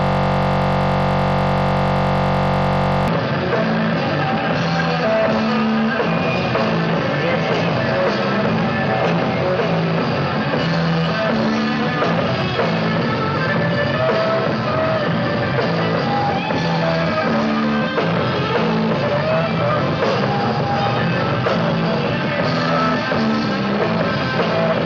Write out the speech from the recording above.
(no speech)